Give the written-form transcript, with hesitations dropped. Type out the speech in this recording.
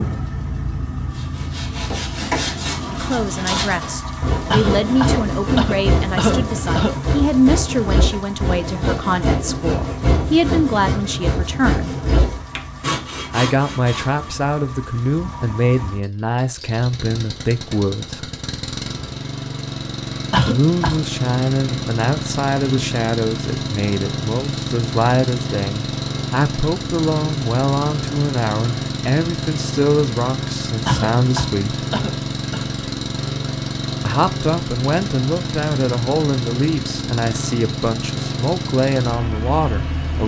Clothes and I dressed. They led me to an open grave and I stood beside him. He had missed her when she went away to her convent school. He had been glad when she had returned. I got my traps out of the canoe and made me a nice camp in the thick woods. The moon was shining, and outside of the shadows it made it most as light as day. I poked along well on to an hour, everything still as rocks and sound asleep. I hopped up and went and looked out at a hole in the leaves, and I see a bunch of smoke laying on the water. A